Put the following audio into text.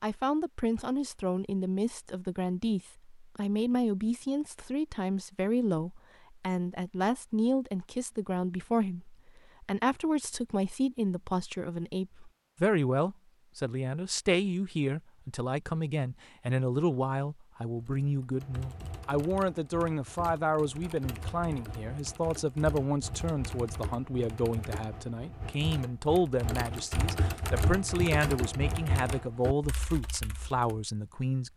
I found the prince on his throne in the midst of the grandees. I made my obeisance 3 times very low, and at last kneeled and kissed the ground before him, and afterwards took my seat in the posture of an ape. Very well, said Leander. Stay you here until I come again, and in a little while I will bring you good news. I warrant that during the 5 hours we've been reclining here, his thoughts have never once turned towards the hunt we are going to have tonight. Came and told their majesties that Prince Leander was making havoc of all the fruits and flowers in the queen's